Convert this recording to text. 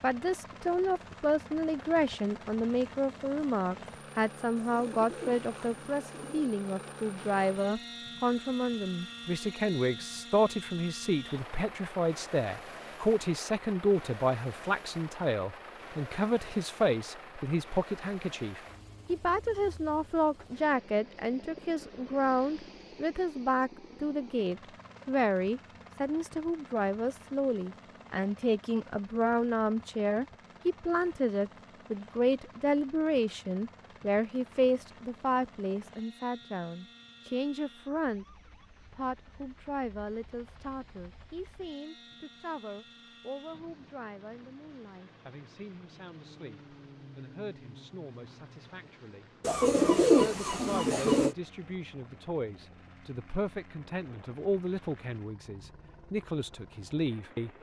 But this tone of personal aggression on the maker of the remark had somehow got rid of the oppressive feeling of true driver conformism. Mr. Kenwigs started from his seat with a petrified stare, caught his second daughter by her flaxen tail, and covered his face with his pocket handkerchief. He patted his Norfolk jacket and took his ground with his back to the gate. "Very," said Mr. Hoopdriver slowly, and taking a brown armchair, he planted it with great deliberation where he faced the fireplace and sat down. "Change of front," thought Hoopdriver, a little startled. He seemed to tower over Hoopdriver in the moonlight. Having seen him sound asleep and heard him snore most satisfactorily, Herbert decided over the distribution of the toys. To the perfect contentment of all the little Kenwigses, Nicholas took his leave.